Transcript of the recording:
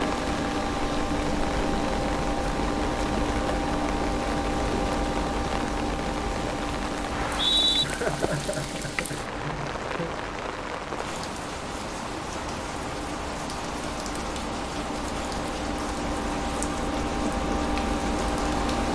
(no speech)